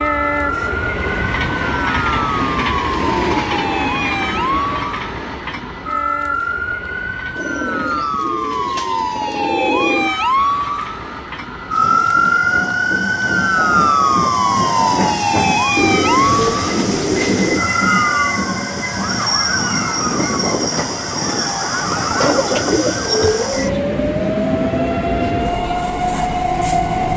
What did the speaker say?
(no speech)